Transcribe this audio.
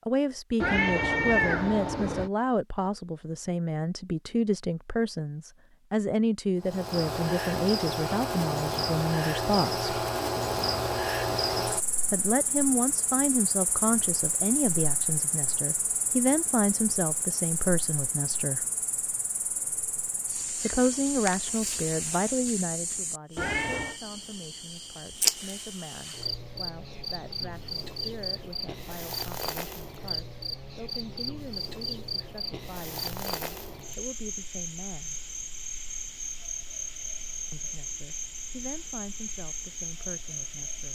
a way of speaking which whoever admits must allow it possible for the same man to be two distinct persons, as any two that have lived in different ages without the knowledge of one another's thoughts. But let him once find himself conscious of any of the actions of Nestor, he then finds himself the same person with Nestor. Supposing a rational spirit vitally united to a body of full formation of parts make a man, whilst that rational spirit with that vital composition of parts, though continued in the fleeting successive bodies remains, it will be the same man. Nestor, he then finds himself the same person with Nestor.